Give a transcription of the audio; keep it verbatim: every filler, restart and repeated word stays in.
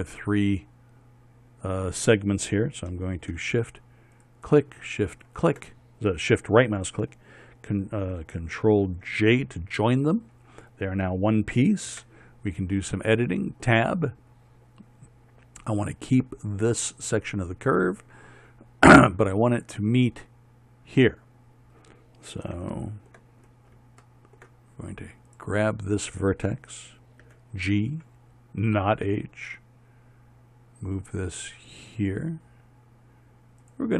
three uh, segments here, so I'm going to shift click, shift click, the shift right mouse click, con, uh, control J to join them. They are now one piece. We can do some editing. Tab. I want to keep this section of the curve, but I want it to meet here. So I'm going to grab this vertex, G, not H. Move this here. We're going